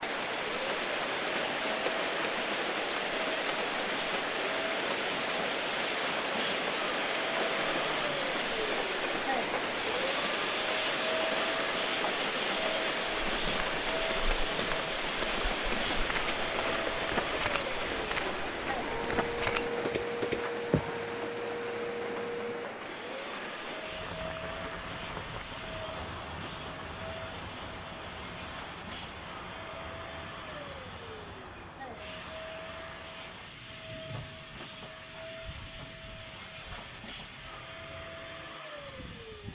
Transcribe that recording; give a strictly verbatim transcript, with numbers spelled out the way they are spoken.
(no speech)